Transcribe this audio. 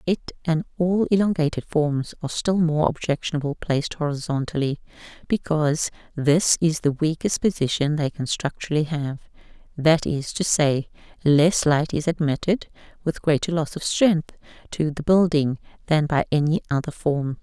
It and all elongated forms are still more objectionable placed horizontally, because this is the weakest position they can structurally have. That is to say, less light is admitted, with greater loss of strength, to the building than by any other form.